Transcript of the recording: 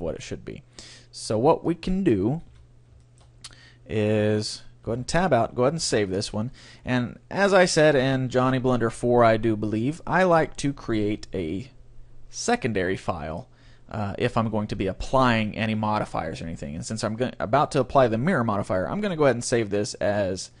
what it should be. So what we can do is go ahead and tab out, go ahead and save this one. And as I said in Johnny Blender 4, I do believe, I like to create a secondary file if I'm going to be applying any modifiers or anything. And since I'm about to apply the mirror modifier, I'm going to go ahead and save this as